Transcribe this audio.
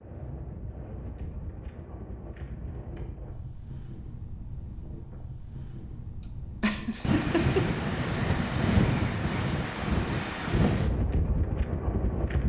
(no speech)